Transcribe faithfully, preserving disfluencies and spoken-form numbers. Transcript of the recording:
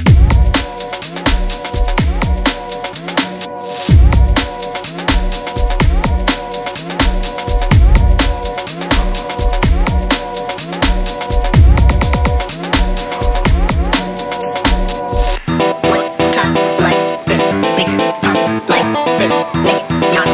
(no speech)